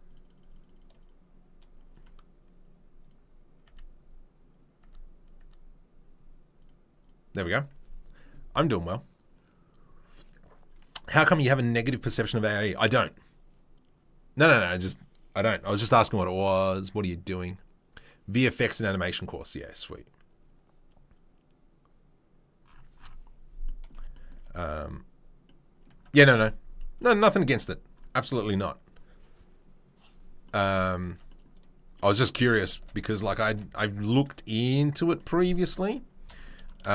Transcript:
There we go. I'm doing well. How come you have a negative perception of AIE? I don't. No, I don't. I was just asking what it was. What are you doing? VFX and animation course. Yeah, sweet. Yeah, no, nothing against it. Absolutely not. I was just curious because like I looked into it previously.